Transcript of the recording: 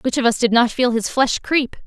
Which of us did not feel his flesh creep?